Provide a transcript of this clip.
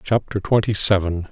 Chapter 27